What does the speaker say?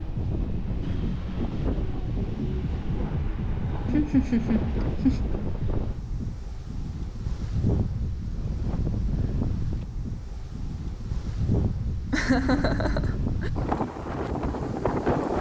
(no speech)